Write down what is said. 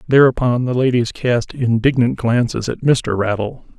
Thereupon the ladies cast indignant glances at Mr. Rattle.